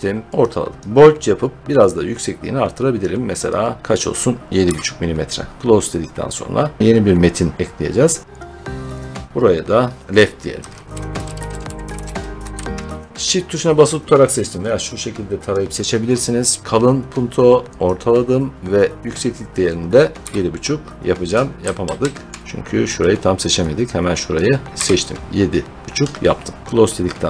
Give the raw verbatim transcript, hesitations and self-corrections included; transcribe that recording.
ortaladım. Bolt yapıp biraz da yüksekliğini artırabilirim. Mesela kaç olsun? yedi buçuk milimetre. Close dedikten sonra yeni bir metin ekleyeceğiz. Buraya da left diyelim. Shift tuşuna basılı tutarak seçtim veya şu şekilde tarayıp seçebilirsiniz. Kalın punto ortaladım ve yükseklik değerini de yedi buçuk yapacağım. Yapamadık. Çünkü şurayı tam seçemedik. Hemen şurayı seçtim. yedi buçuk yaptım. Close dedikten